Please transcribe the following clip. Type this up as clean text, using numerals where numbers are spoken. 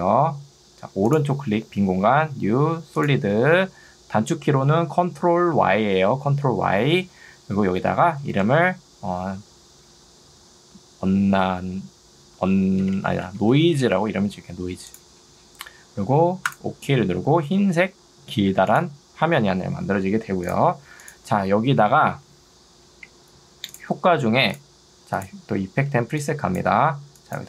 자, 오른쪽 클릭 빈 공간 뉴 솔리드 단축키로는 컨트롤 Y예요. 컨트롤 Y. 그리고 여기다가 이름을 노이즈라고 이름을 지을게요. 노이즈. 그리고 OK를 누르고 흰색 길다란 화면이 하나 만들어지게 되고요. 자, 여기다가 효과 중에 자, 또 이펙트 앤 프리셋 갑니다. 자,